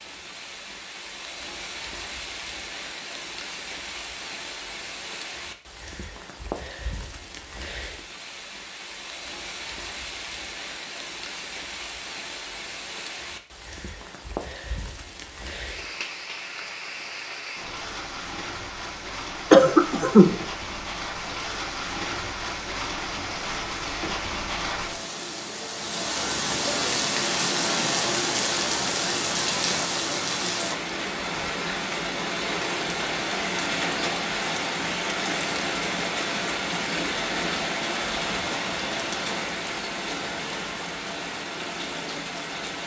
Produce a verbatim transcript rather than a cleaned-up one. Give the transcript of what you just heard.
(no speech)